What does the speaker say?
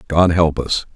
God help us.